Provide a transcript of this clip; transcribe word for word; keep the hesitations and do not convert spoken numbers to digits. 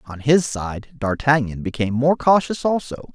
On his side, D'Artagnan became more cautious also.